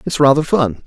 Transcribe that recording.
It's rather fun.